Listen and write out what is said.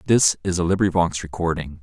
This is a LibriVox recording.